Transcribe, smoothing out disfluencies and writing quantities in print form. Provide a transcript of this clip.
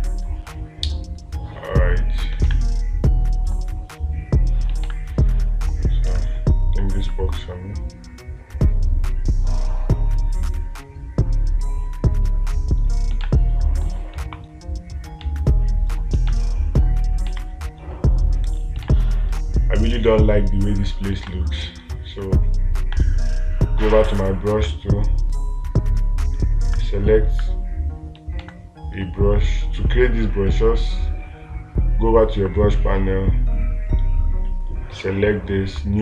Alright. So, I think this works for me. I really don't like the way this place looks, so go over to my brush tool, select a brush. To create these brushes, go over to your brush panel, select this new